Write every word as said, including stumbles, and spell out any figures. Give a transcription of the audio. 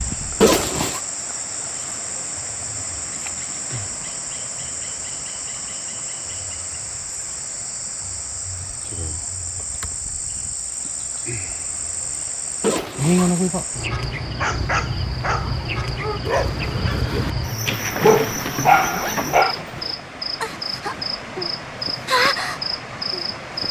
Hinga na ko pa.